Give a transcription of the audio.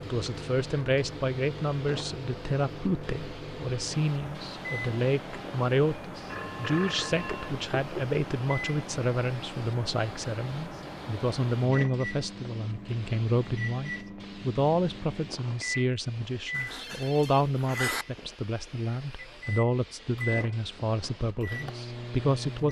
It was at first embraced by great numbers of the Therapeutae, or Essenians, of the Lake Mareotis, a Jewish sect which had abated much of its reverence for the Mosaic ceremonies. It was on the morning of a festival, and the king came robed in white, with all his prophets and his seers and magicians, all down the marble steps to bless the land, and all that stood bearing as far as the purple hills, because it was